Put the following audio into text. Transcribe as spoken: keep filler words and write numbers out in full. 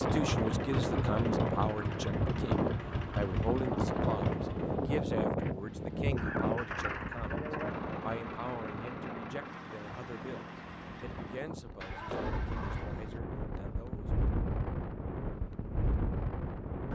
constitution, which gives the commons the power to check the king by withholding the supplies, gives afterwards the king the power to check the commons by empowering him to reject their other bills. It again supposes that the king is wiser than those